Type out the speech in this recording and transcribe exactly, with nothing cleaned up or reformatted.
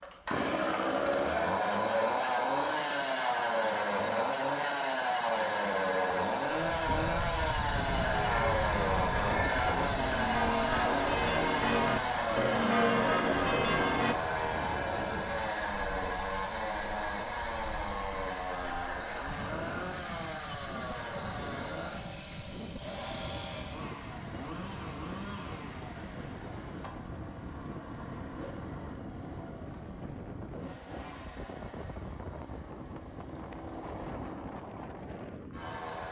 (no speech)